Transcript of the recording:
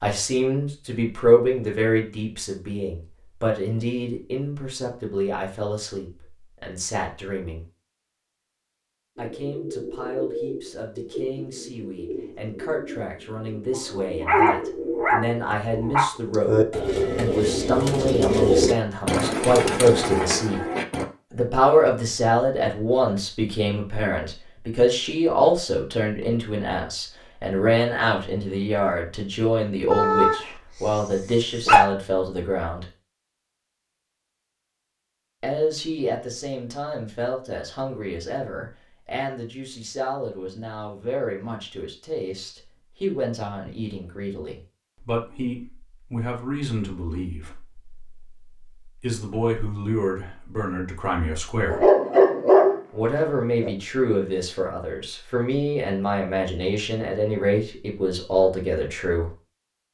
I seemed to be probing the very deeps of being, but indeed imperceptibly I fell asleep and sat dreaming. I came to piled heaps of decaying seaweed and cart tracks running this way and that, and then I had missed the road and was stumbling among sand humps quite close to the sea. The power of the salad at once became apparent, because she also turned into an ass and ran out into the yard to join the old witch, while the dish of salad fell to the ground. As she at the same time felt as hungry as ever, and the juicy salad was now very much to his taste, he went on eating greedily. But we have reason to believe, is the boy who lured Bernard to Crimea Square. Whatever may be true of this for others, for me and my imagination, at any rate, it was altogether true.